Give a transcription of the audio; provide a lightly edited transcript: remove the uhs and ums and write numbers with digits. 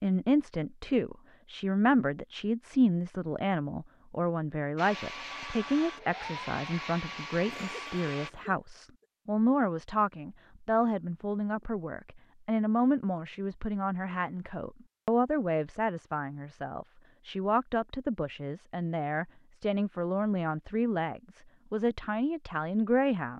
In an instant, too, she remembered that she had seen this little animal, or one very like it, taking its exercise in front of the great mysterious house. While Nora was talking, Belle had been folding up her work, and in a moment more she was putting on her hat and coat. No other way of satisfying herself. She walked up to the bushes, and there, standing forlornly on 3 legs, was a tiny Italian greyhound.